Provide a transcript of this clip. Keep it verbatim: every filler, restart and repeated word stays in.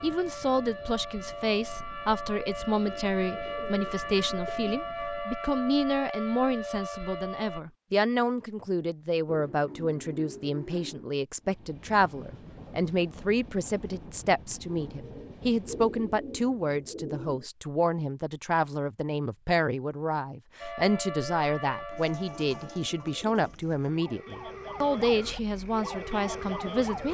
even saw that Plushkin's face, after its momentary manifestation of feeling, become meaner and more insensible than ever. The unknown concluded they were about to introduce the impatiently expected traveler, and made three precipitate steps to meet him. He had spoken but two words to the host to warn him that a traveler of the name of Perry would arrive, and to desire that, when he did, he should be shown up to him immediately. In old age he has once or twice come to visit me,